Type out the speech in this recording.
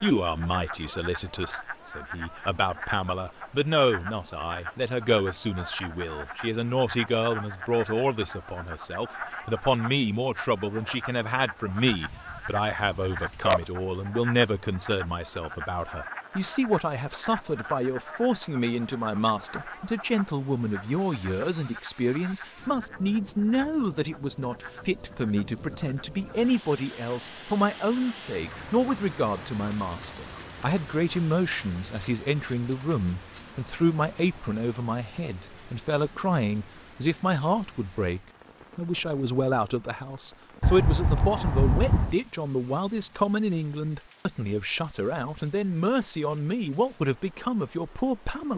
"You are mighty solicitous," said he, "about Pamela, but no, not I. Let her go as soon as she will. She is a naughty girl, and has brought all this upon herself, and upon me more trouble than she can have had from me, but I have overcome it all, and will never concern myself about her." "You see what I have suffered by your forcing me into my master, and a gentlewoman of your years and experience must needs know that it was not fit for me to pretend to be anybody else for my own sake, nor with regard to my master. I had great emotions at his entering the room, and threw my apron over my head, and fell a-crying, as if my heart would break. I wish I was well out of the house, so it was at the bottom of a wet ditch on the wildest common in England. Certainly have shut her out, and then mercy on me, what would have become of your poor Pamela?"